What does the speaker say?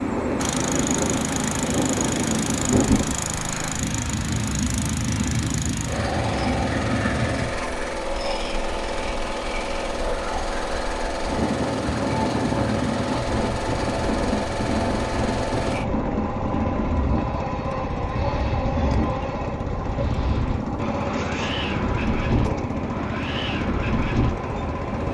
(no speech)